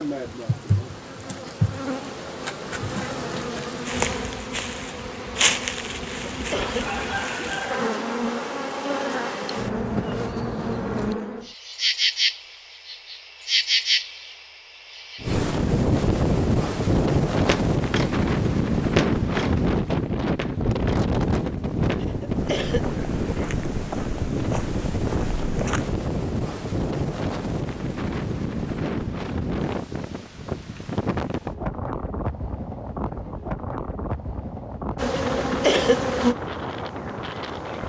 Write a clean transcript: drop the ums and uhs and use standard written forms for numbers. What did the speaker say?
(no speech)